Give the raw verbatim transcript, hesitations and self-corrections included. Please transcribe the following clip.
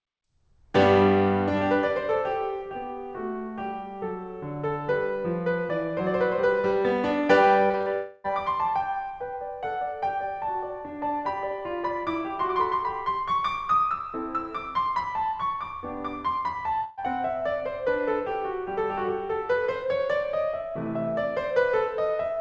(no speech)